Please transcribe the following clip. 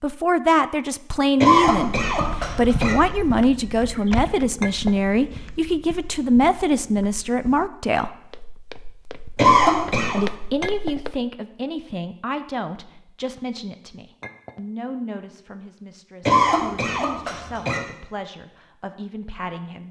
Before that, they're just plain heathen. But if you want your money to go to a Methodist missionary, you can give it to the Methodist minister at Markdale. And if any of you think of anything I don't, just mention it to me. No notice from his mistress, who refused herself the pleasure of even patting him.